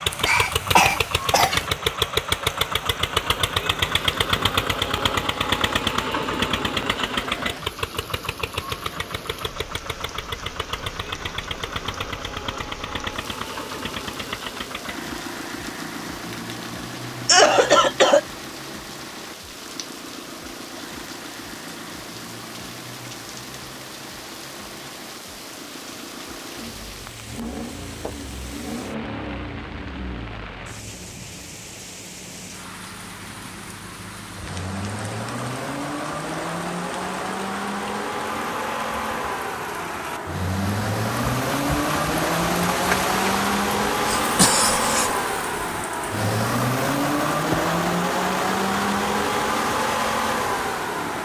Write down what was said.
(no speech)